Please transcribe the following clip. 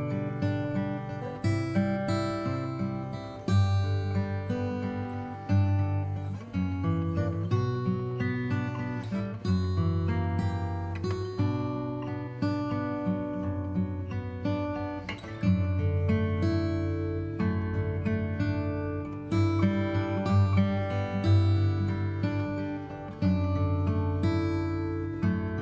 (no speech)